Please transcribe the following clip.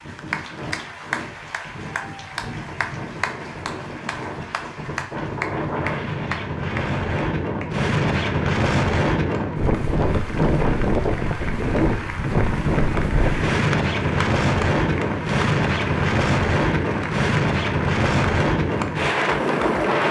(no speech)